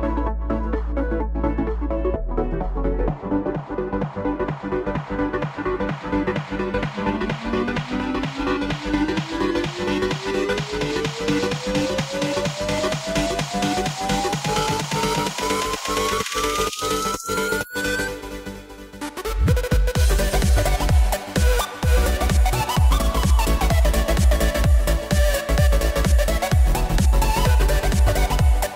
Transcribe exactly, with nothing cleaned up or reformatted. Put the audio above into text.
(no speech)